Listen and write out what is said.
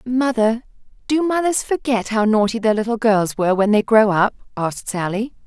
"Mother, do mothers forget how naughty their little girls were when they grow up?" asked Sally.